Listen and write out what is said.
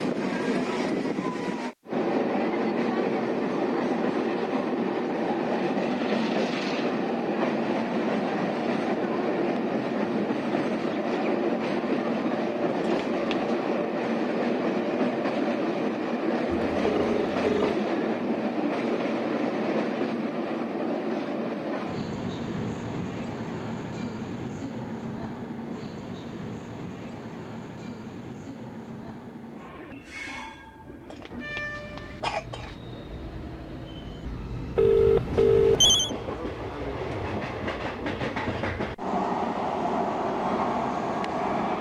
(no speech)